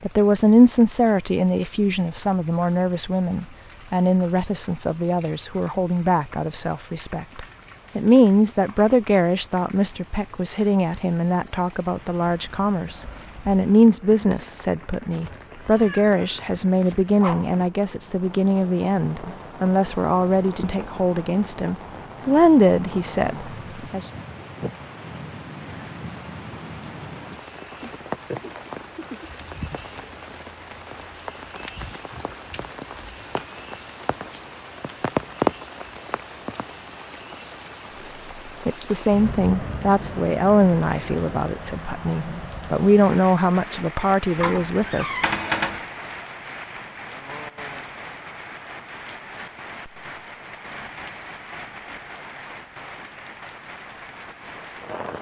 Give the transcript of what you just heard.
but there was an insincerity in the effusion of some of the more nervous women, and in the reticence of the others who were holding back out of self-respect. "It means that Brother Gerrish thought Mr. Peck was hitting at him in that talk about the large commerce, and it means business," said Putney. "Brother Gerrish has made a beginning, and I guess it's the beginning of the end, unless we're all ready to take hold against him." "Splendid," he said. "It's the same thing. That's the way Ellen and I feel about it," said Putney. "But we don't know how much of a party there is with us."